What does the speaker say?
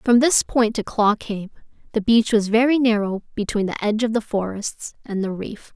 From this point to Claw Cape, the beach was very narrow between the edge of the forests and the reef.